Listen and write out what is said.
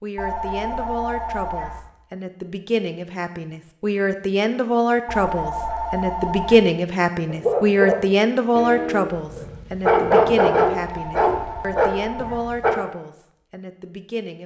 We are at the end of all our troubles and at the beginning of happiness. We are at the end of all our troubles and at the beginning of happiness. We are at the end of all our troubles and at the beginning of happiness. We are at the end of all our troubles and at the beginning of